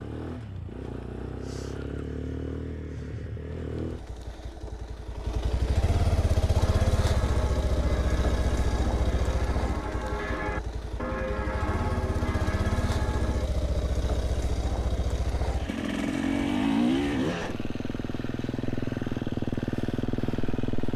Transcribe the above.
(no speech)